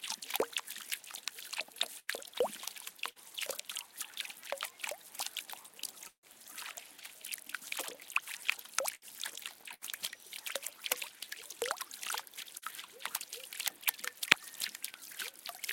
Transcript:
(no speech)